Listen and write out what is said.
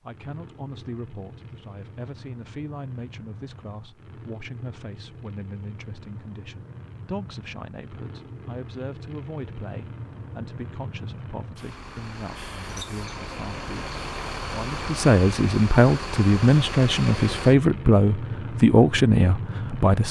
I cannot honestly report that I have ever seen a feline matron of this class washing her face when in an interesting condition. Dogs of shy neighbourhoods I observe to avoid play and to be conscious of poverty bringing up the heels of farm fields, while Mr. Sayers is impelled to the administration of his favourite blow, the auctioneer, by the